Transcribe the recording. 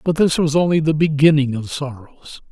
But this was only the beginning of sorrows.